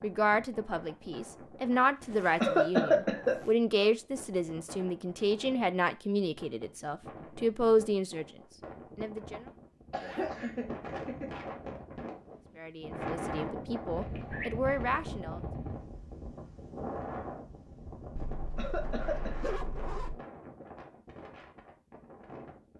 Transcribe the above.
regard to the public peace, if not to the rights of the Union, would engage the citizens to whom the contagion had not communicated itself, to oppose the insurgents. And if the general prosperity and felicity of the people, it were irrational